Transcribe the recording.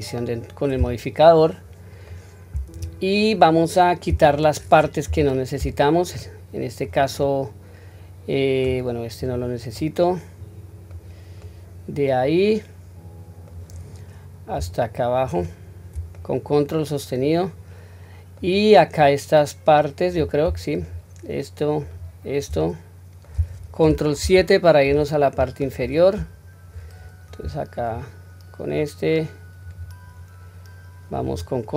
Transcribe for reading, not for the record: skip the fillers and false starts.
con el modificador y vamos a quitar las partes que no necesitamos. En este caso bueno, este no lo necesito. De ahí hasta acá abajo con control sostenido, y acá estas partes, yo creo que sí, esto, control 7 para irnos a la parte inferior. Entonces acá con este vamos con